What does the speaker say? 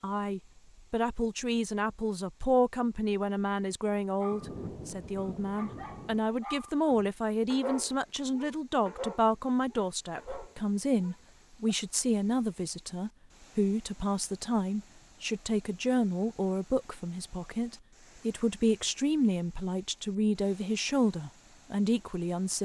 "Aye, but apple trees and apples are poor company when a man is growing old," said the old man, "and I would give them all if I had even so much as a little dog to bark on my doorstep." Comes in, we should see another visitor, who, to pass the time, should take a journal or a book from his pocket. It would be extremely impolite to read over his shoulder, and equally uncivil